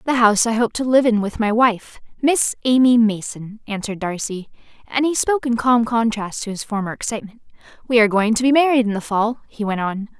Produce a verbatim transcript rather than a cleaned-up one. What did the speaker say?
"The house I hope to live in with my wife, Miss Amy Mason," answered Darcy, and he spoke in calm contrast to his former excitement. "We are going to be married in the fall," he went on.